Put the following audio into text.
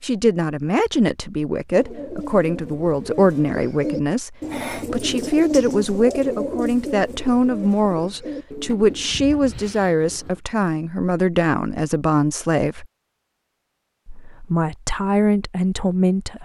She did not imagine it to be wicked, according to the world's ordinary wickedness, but she feared that it was wicked according to that tone of morals to which she was desirous of tying her mother down as a bond slave. My tyrant and tormentor,